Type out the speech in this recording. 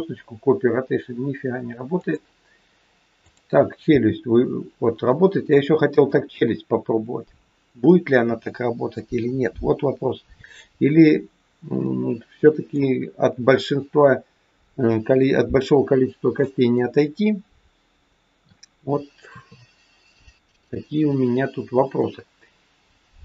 Copy Rotation нифига не работает. Так, челюсть вот работает. Я еще хотел так челюсть попробовать. Будет ли она так работать или нет? Вот вопрос. Или все-таки от большого количества костей не отойти? Вот такие у меня тут вопросы.